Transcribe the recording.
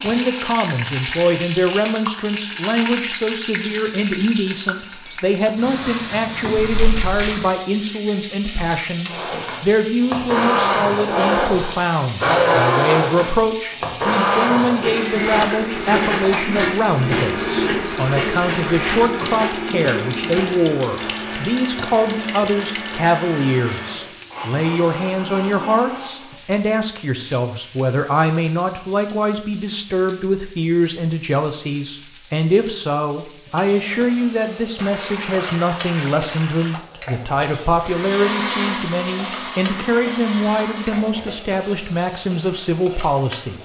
When the commons employed in their remonstrance language so severe and indecent, they had not been actuated entirely by insolence and passion; their views were more solid and profound. By way of reproach, these gentlemen gave the rabble the appellation of Roundheads, on account of the short cropped hair which they wore; these called the others Cavaliers. Lay your hands on your hearts, and ask yourselves whether I may not likewise be disturbed with fears and jealousies, and if so, I assure you that this message has nothing lessened them. The tide of popularity seized many, and carried them wide of the most established maxims of civil policy.